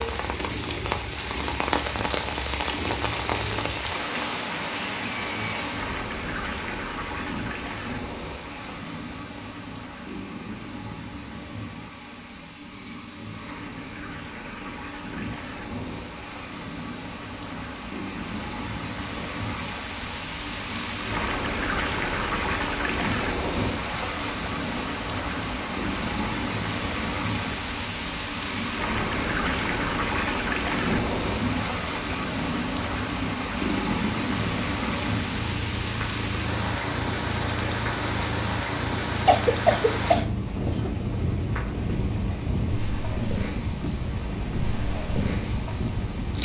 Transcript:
(no speech)